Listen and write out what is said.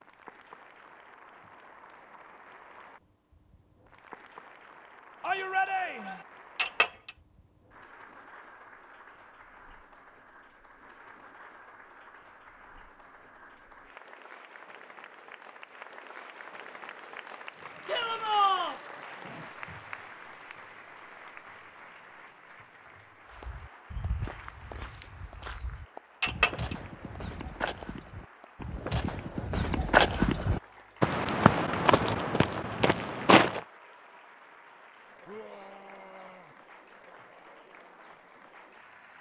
Are you ready? Kill them all!